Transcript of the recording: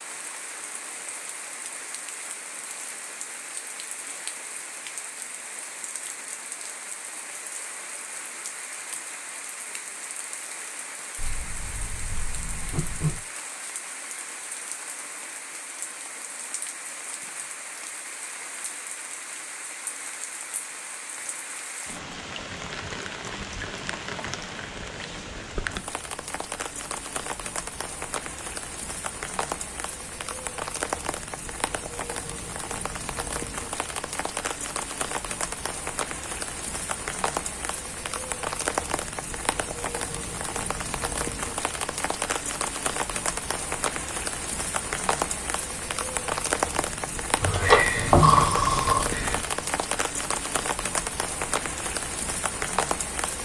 (no speech)